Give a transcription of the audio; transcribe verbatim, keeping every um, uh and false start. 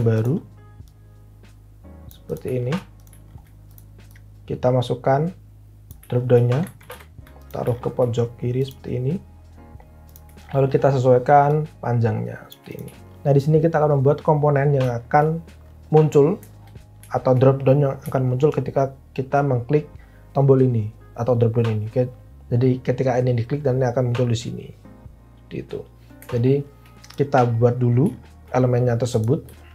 baru seperti ini. Kita masukkan drop down-nya, taruh ke pojok kiri seperti ini. Lalu kita sesuaikan panjangnya seperti ini. Nah, di sini kita akan membuat komponen yang akan muncul atau drop down yang akan muncul ketika kita mengklik tombol ini atau drop down ini. Jadi ketika ini diklik dan ini akan muncul di sini. Seperti itu. Jadi kita buat dulu elemennya tersebut.